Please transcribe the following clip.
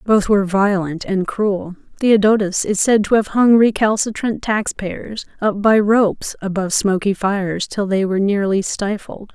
Both were violent and cruel. Theodotus is said to have hung recalcitrant taxpayers up by ropes above smoky fires till they were nearly stifled.